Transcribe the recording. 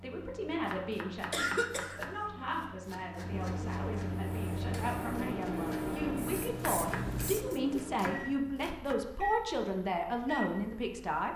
They were pretty mad at being shut out, but not half as mad as the old Sowies at being shut out from their young one. You wicked boy, do you mean to say you've let those poor children there alone in the pigsty?